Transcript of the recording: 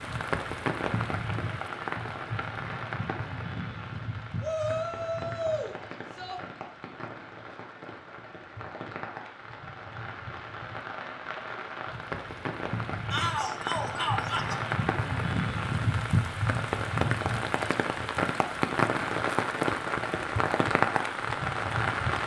(no speech)